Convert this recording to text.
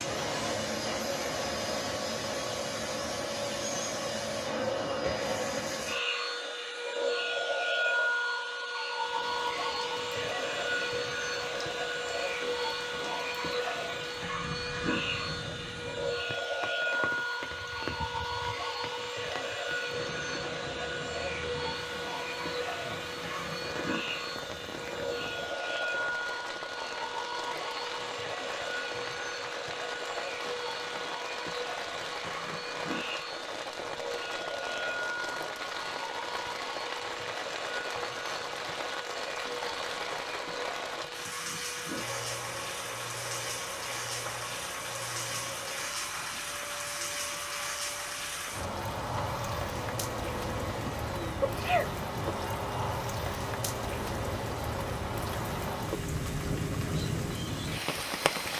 (no speech)